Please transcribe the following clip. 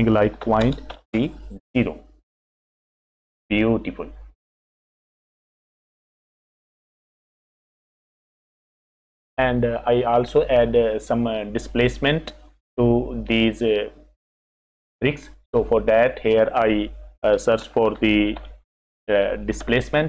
like 0.30. Beautiful. And I also add some displacement to these bricks. So for that, here I search for the displacement.